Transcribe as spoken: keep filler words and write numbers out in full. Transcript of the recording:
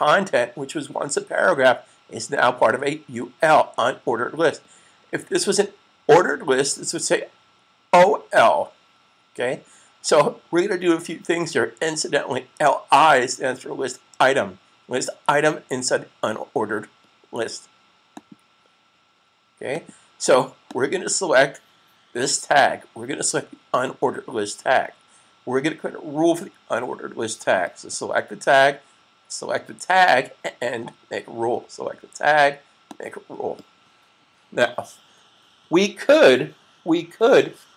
content, which was once a paragraph, is now part of a U L, unordered list. If this was an ordered list, this would say O L. Okay, so we're going to do a few things here. Incidentally, L I stands for list item. List item inside unordered list. Okay, so we're going to select this tag. We're going to select the unordered list tag. We're going to create a rule for the unordered list tag. So select the tag, select the tag, and make a rule. Select the tag, make a rule. Now, we could, we could